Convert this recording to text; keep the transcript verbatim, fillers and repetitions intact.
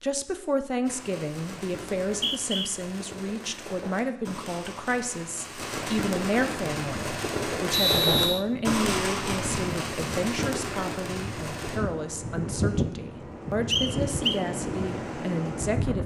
Just before Thanksgiving, the affairs of the Simpsons reached what might have been called a crisis, even in their family, which had been born and reared in a state of adventurous poverty and perilous uncertainty. Large business sagacity and an executive